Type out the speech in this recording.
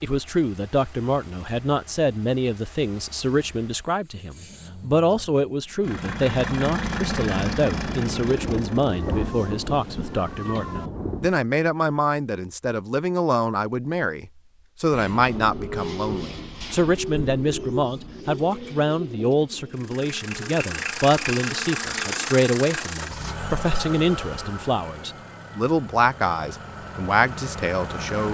It was true that Dr. Martineau had not said many of the things Sir Richmond described to him, but also it was true that they had not crystallized out in Sir Richmond's mind before his talks with Dr. Martineau. Then I made up my mind that instead of living alone, I would marry, so that I might not become lonely. Sir Richmond and Miss Grammont had walked round the old circumvallation together, but Belinda Seyffert had strayed away from them, professing an interest in flowers. Little black eyes, and wagged his tail to show